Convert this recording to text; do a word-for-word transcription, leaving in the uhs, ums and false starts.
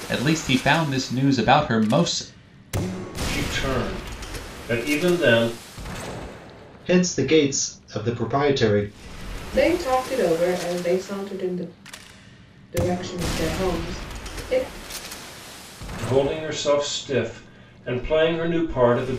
At least he found this news about her most... She turned, but even then... Hence the gates of the proprietary. They talked it over as they sauntered in the direction of their homes. It... Holding herself stiff and playing her new part of the